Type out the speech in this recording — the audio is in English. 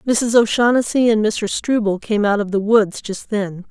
Mrs. O'Shaughnessy and Mr. Struble came out of the woods just then.